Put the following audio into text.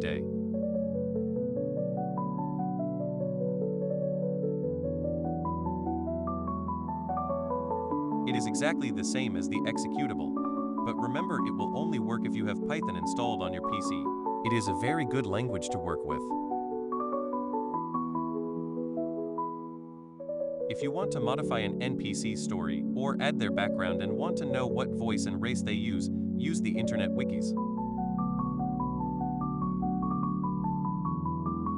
day. It is exactly the same as the executable, but remember it will only work if you have Python installed on your PC. It is a very good language to work with. If you want to modify an NPC story or add their background and want to know what voice and race they use the internet wikis.